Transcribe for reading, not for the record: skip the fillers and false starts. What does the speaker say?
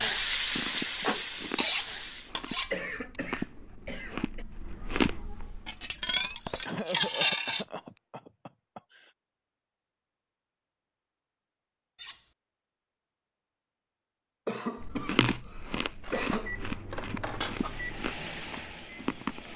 (no speech)